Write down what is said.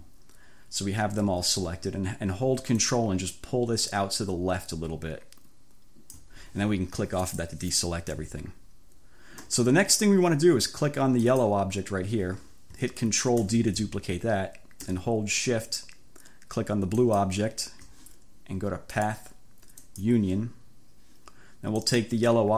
So we have them all selected, and hold Control and just pull this out to the left a little bit. And then we can click off of that to deselect everything. So the next thing we want to do is click on the yellow object right here, hit Control D to duplicate that, and hold Shift, click on the blue object, and go to Path Union. Now we'll take the yellow